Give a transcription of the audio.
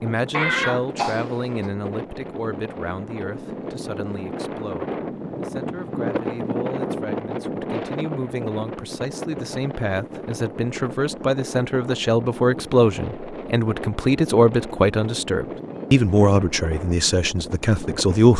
Imagine a shell traveling in an elliptic orbit round the Earth to suddenly explode. The center of gravity of all its fragments would continue moving along precisely the same path as had been traversed by the center of the shell before explosion, and would complete its orbit quite undisturbed. Even more arbitrary than the assertions of the Catholics or the Orthodox.